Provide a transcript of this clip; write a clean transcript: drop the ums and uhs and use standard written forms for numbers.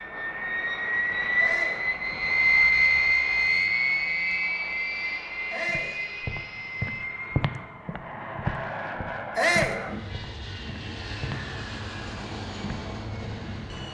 (no speech)